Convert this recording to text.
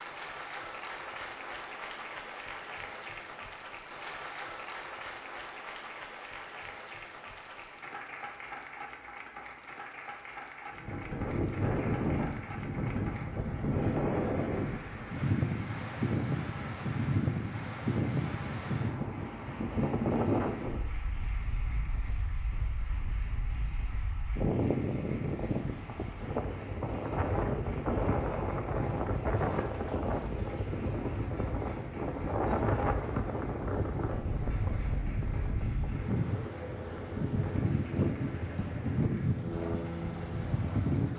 (no speech)